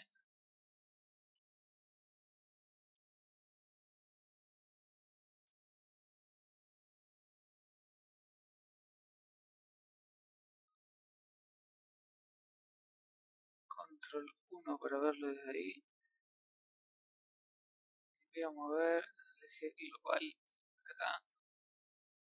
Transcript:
Control 1 para verlo desde ahí. Voy a mover el eje global acá.